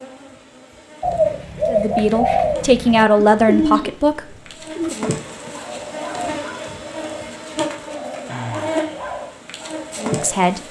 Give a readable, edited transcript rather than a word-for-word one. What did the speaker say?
said the beetle, taking out a leathern pocketbook. Head.